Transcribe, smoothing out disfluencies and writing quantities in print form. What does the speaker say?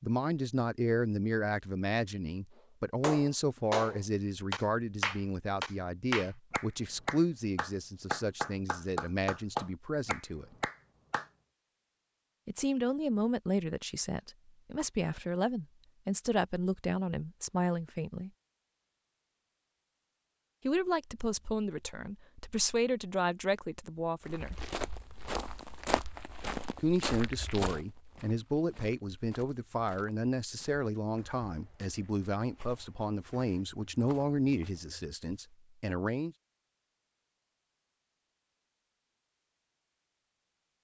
The mind does not err in the mere act of imagining, but only insofar as it is regarded as being without the idea, which excludes the existence of such things as it imagines to be present to it. It seemed only a moment later that she said, "It must be after 11," and stood up and looked down on him, smiling faintly. He would have liked to postpone the return, to persuade her to drive directly to the Bois for dinner. Cooney centered his story, and his bullet pate was bent over the fire an unnecessarily long time, as he blew valiant puffs upon the flames which no longer needed his assistance, and arranged